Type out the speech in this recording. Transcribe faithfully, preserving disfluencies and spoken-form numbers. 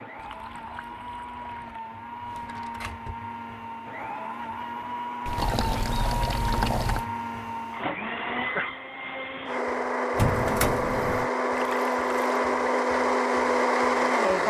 (no speech)